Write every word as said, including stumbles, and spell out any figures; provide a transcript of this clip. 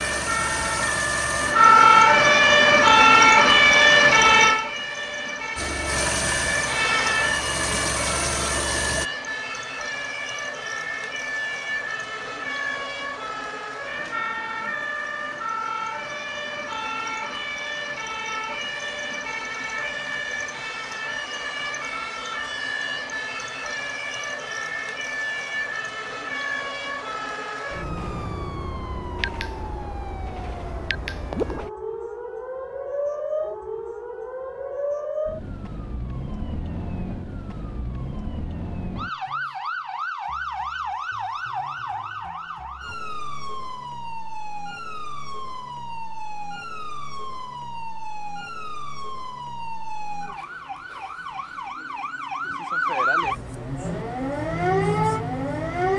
Federales.